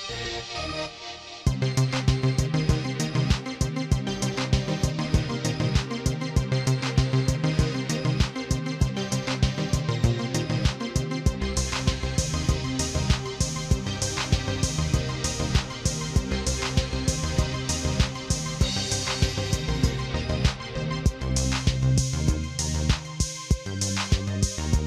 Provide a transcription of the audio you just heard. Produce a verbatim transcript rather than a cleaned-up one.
(no speech)